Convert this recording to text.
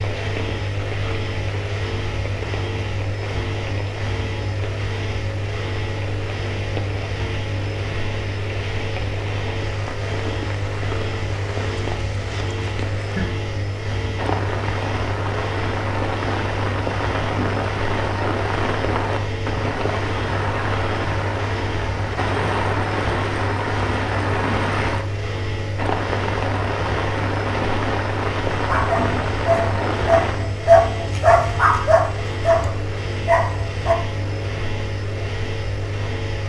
(no speech)